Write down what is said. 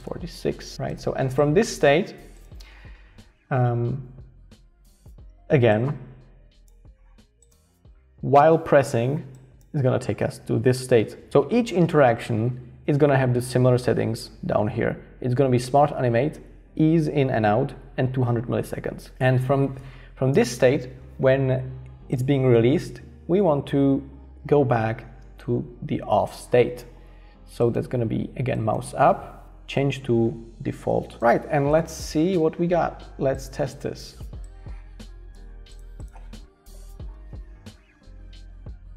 46, right? So, and from this state, again, while pressing is going to take us to this state. So each interaction is going to have the similar settings down here. It's going to be smart animate, ease in and out, and 200 milliseconds. And from this state, when it's being released, we want to go back to the off state. So that's going to be, again, mouse up, change to default. Right, and let's see what we got. Let's test this.